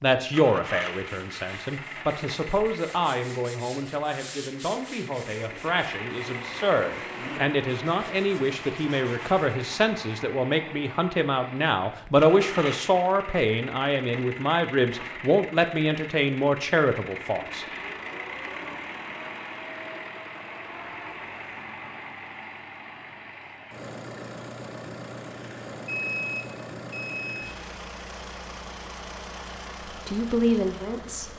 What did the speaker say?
"That's your affair," returned Samson; "but to suppose that I am going home until I have given Don Quixote a thrashing is absurd, and it is not any wish that he may recover his senses that will make me hunt him out now, but a wish for the sore pain I am in with my ribs won't let me entertain more charitable thoughts." Do you believe in hints?